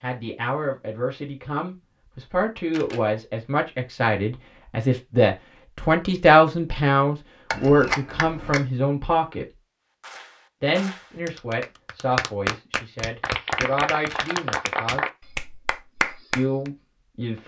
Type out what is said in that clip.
had the hour of adversity come was part 2 was as much excited as if the 20,000 pounds were to come from his own pocket. Then, in her sweat, soft voice, she said, "What ought I to do, Mr. Fogg?" You